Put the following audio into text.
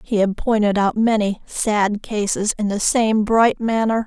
He had pointed out many sad cases in the same bright manner.